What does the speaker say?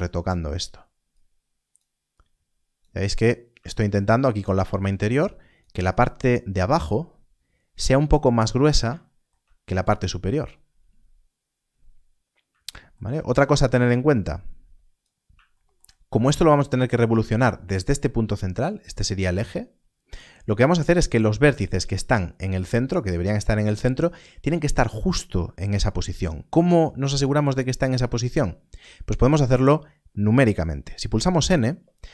retocando esto. Ya veis que estoy intentando aquí con la forma interior que la parte de abajo sea un poco más gruesa que la parte superior. ¿Vale? Otra cosa a tener en cuenta. Como esto lo vamos a tener que revolucionar desde este punto central, este sería el eje, lo que vamos a hacer es que los vértices que están en el centro, que deberían estar en el centro, tienen que estar justo en esa posición. ¿Cómo nos aseguramos de que está en esa posición? Pues podemos hacerlo numéricamente. Si pulsamos N,